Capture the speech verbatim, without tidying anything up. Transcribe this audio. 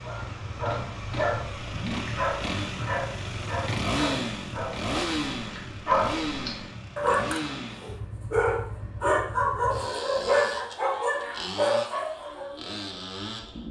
(no speech)